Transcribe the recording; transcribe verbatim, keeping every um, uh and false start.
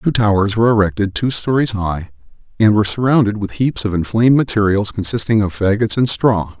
Two towers were erected two stories high and were surrounded with heaps of inflamed materials consisting of faggots and straw.